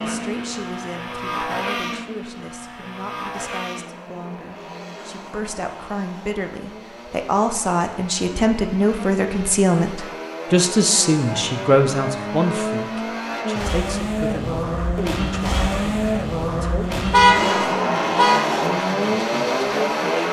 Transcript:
The strait she was in through pride and foolishness could not be disguised longer. She burst out crying bitterly. They all saw it, and she attempted no further concealment. Just as soon as she grows out of one freak, she takes up with another, each one.